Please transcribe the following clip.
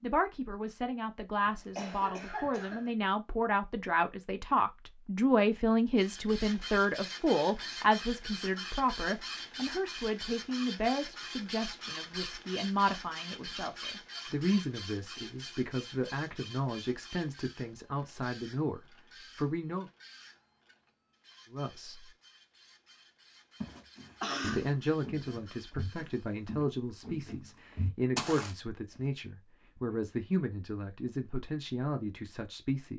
The barkeeper was setting out the glasses and bottle before them, and they now poured out the draught as they talked, Joy filling his to within third of full, as was considered proper, and Hurstwood taking the barest suggestion of whisky and modifying it with seltzer. The reason of this is because the act of knowledge extends to things outside the knower, for we know us. The angelic intellect is perfected by intelligible species, in accordance with its nature, whereas the human intellect is in potentiality to such species.